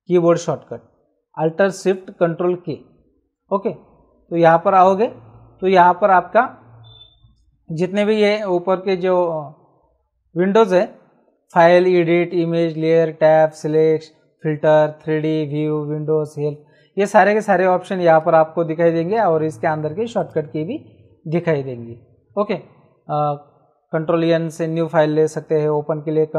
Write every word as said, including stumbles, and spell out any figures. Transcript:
Keyboard shortcut alter shift control के। Okay, तो यहाँ पर आओगे तो यहाँ पर आपका जितने भी ये ऊपर के जो विंडोज़ है, file, edit, image, layer, tab, select, filter, three D, view, Windows, help, ये सारे के सारे ऑप्शन यहाँ पर आपको दिखाई देंगे और इसके अंदर के शॉर्टकट की भी दिखाई देंगी। ओके, कंट्रोल एन से न्यू फाइल ले सकते हैं, ओपन के लिए